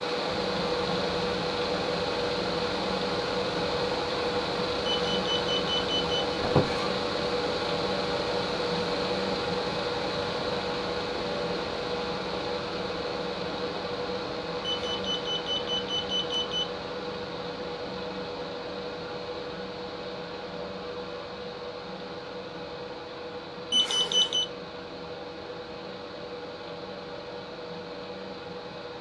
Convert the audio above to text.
(no speech)